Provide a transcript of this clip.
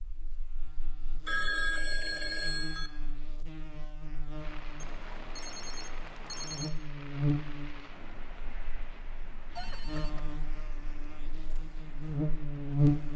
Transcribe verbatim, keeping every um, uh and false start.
(no speech)